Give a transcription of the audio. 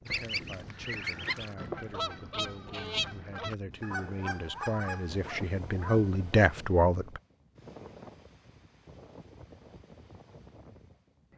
terrified children cried bitterly the poor woman who had hitherto remained as quiet as if she had been wholly deaf to all that